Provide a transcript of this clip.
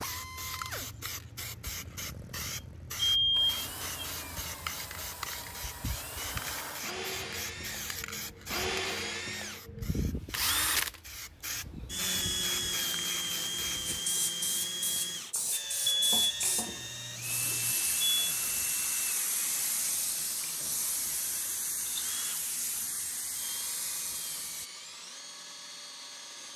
(no speech)